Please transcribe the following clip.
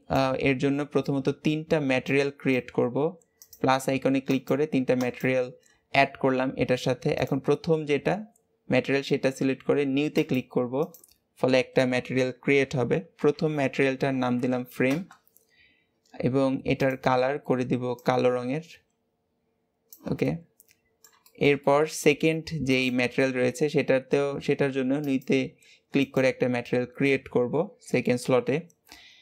এর জন্য প্রথমত 3টা ম্যাটেরিয়াল ক্রিয়েট করব প্লাস আইকনে ক্লিক করে 3টা ম্যাটেরিয়াল অ্যাড করলাম এটার সাথে এখন প্রথম যেটা ম্যাটেরিয়াল সেটা সিলেক্ট করে নিউতে ক্লিক করব ফলে একটা ম্যাটেরিয়াল ক্রিয়েট হবে প্রথম ম্যাটেরিয়ালটার নাম দিলাম ফ্রেম এবং এটার কালার করে দিব কালো রঙের ওকে এরপর সেকেন্ড যেই ম্যাটেরিয়াল রয়েছে সেটার জন্য নিউতে ক্লিক করে একটা ম্যাটেরিয়াল ক্রিয়েট করব সেকেন্ড স্লটে